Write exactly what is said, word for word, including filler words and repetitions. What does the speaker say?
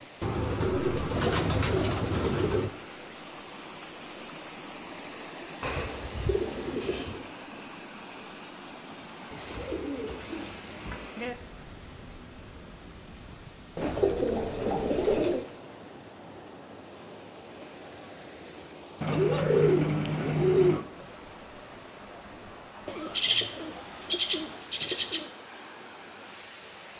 (no speech)